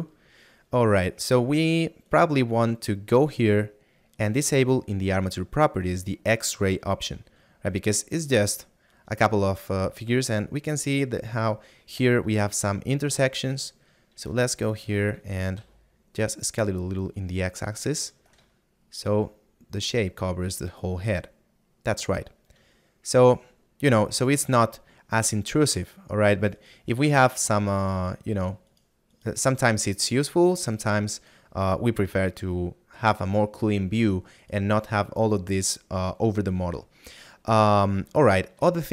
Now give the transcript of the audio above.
All right, so we probably want to go here and disable in the armature properties the X-ray option, right? Because it's just a couple of figures, and we can see that how here we have some intersections. So let's go here and just scale it a little in the X-axis, so the shape covers the whole head. That's right. So, you know, so it's not as intrusive, all right? But if we have some, you know, sometimes it's useful, sometimes we prefer to have a more clean view and not have all of this over the model. All right, other thing